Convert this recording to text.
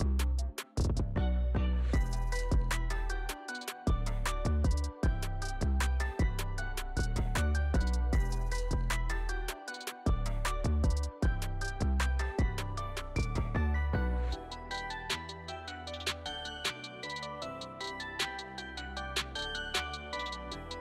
(no speech)